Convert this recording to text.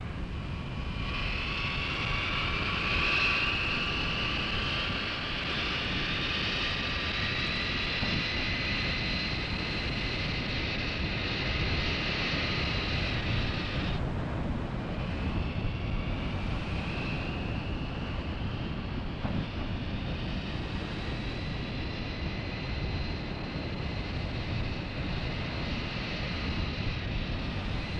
(no speech)